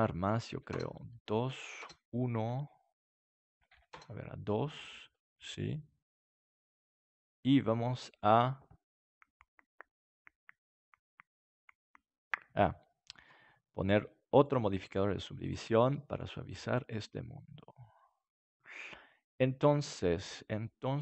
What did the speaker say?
más, yo creo. 2, 1. A ver, a 2. Sí. Y vamos a... poner otro modificador de subdivisión para suavizar este mundo. Entonces